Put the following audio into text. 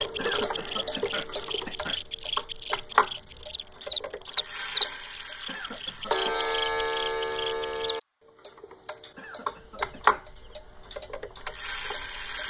(no speech)